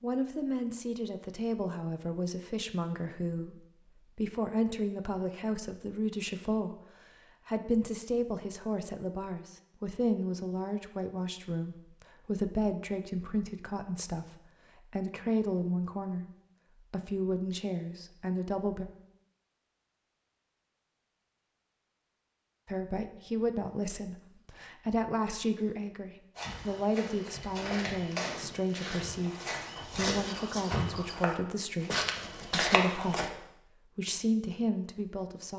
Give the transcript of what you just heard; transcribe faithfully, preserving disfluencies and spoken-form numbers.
One of the men seated at the table, however, was a fishmonger who, before entering the public house of the Rue de Chaffaut, had been to stable his horse at Les Bars. Within was a large whitewashed room, with a bed draped in printed cotton stuff, and a cradle in one corner, a few wooden chairs, and a double bed. But he would not listen, and at last she grew angry. The light of the expiring day, the stranger perceived, in one of the gardens which bordered the street, a sort of hut, which seemed to him to be built of solid